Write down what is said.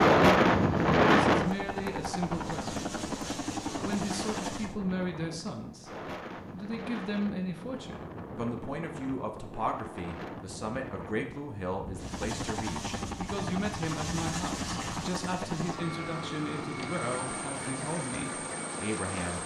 This is merely a simple question. When these sort of people marry their sons, do they give them any fortune? From the point of view of topography, the summit of Great Blue Hill is the place to reach. Because you met him at my house, just after his introduction into the world, as he told me. Abraham,